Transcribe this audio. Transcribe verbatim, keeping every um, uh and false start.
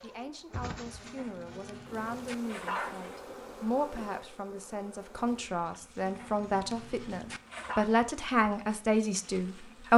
The Ancient Outlaw's funeral was a grand and moving sight, more perhaps from the sense of contrast than from that of fitness. But let it hang as daisies do.